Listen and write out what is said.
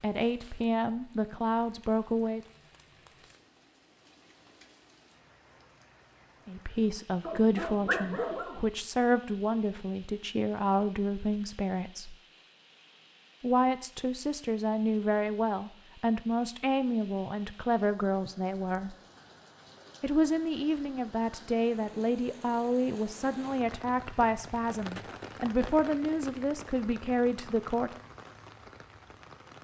At 8 p.m., the clouds broke away. A piece of good fortune, which served wonderfully to cheer our drooping spirits. Wyatt's 2 sisters I knew very well, and most amiable and clever girls they were. It was in the evening of that day that Lady Aoi was suddenly attacked by a spasm, and before the news of this could be carried to the court,